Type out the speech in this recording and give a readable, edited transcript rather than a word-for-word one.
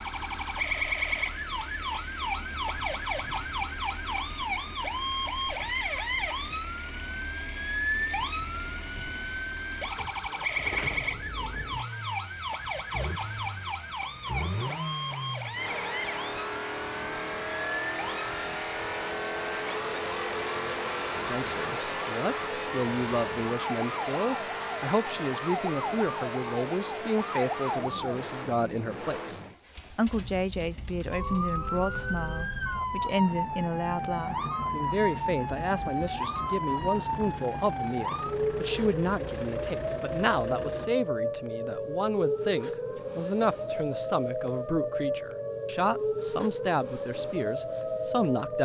Answer: What? Will you love Englishmen still? I hope she is reaping the fruit of her good labors, being faithful to the service of God in her place. Uncle JJ's beard opened in a broad smile, which ended in a loud laugh. Being very faint, I asked my mistress to give me 1 spoonful of the meal, but she would not give me a taste. But now that was savory to me that one would think was enough to turn the stomach of a brute creature. Shot, some stabbed with their spears, some knocked